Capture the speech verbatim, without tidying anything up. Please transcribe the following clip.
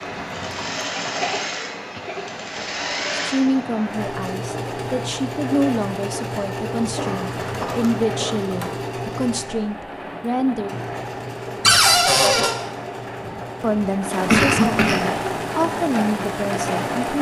Streaming from her eyes, that she could no longer support the constraint in which she lived, a constraint rendered condensado sa often the person